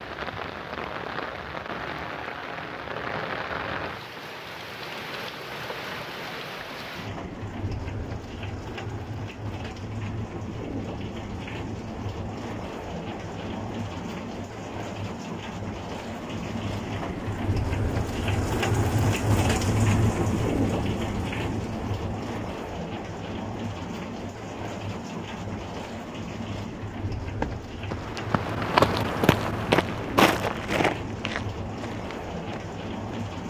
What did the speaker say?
(no speech)